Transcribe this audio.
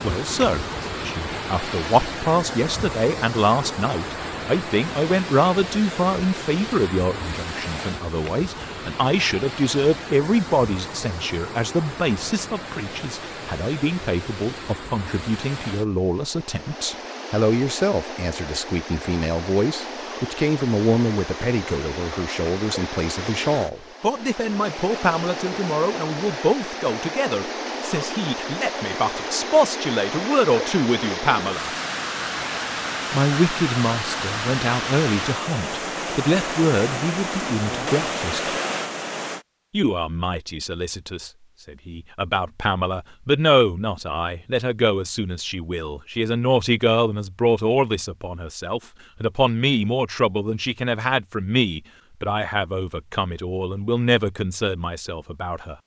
Well, sir, after what passed yesterday and last night, I think I went rather too far in favour of your injunction than otherwise, and I should have deserved everybody's censure as the basest of creatures had I been capable of contributing to your lawless attempts. "Hello yourself," answered a squeaking female voice, which came from a woman with a petticoat over her shoulders in place of a shawl. "But defend my poor Pamela till tomorrow, and we will both go together," says he. "Let me but expostulate a word or two with you, Pamela." My wicked master went out early to hunt, but left word he would be in to breakfast. "You are mighty solicitous," said he, "about Pamela, but no, not I. Let her go as soon as she will. She is a naughty girl, and has brought all this upon herself, and upon me more trouble than she can have had from me, but I have overcome it all, and will never concern myself about her.